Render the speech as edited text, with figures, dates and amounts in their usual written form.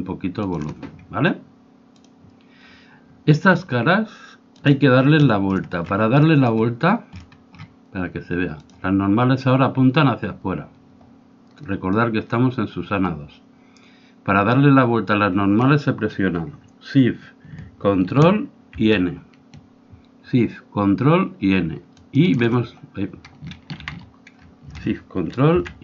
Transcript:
un poquito el volumen, ¿vale? Estas caras hay que darles la vuelta. Para darles la vuelta, para que se vea, las normales ahora apuntan hacia afuera. Recordar que estamos en Susana 2. Para darle la vuelta a las normales se presionan Shift, Control y N. Shift, Control y N. Y vemos Shift, Control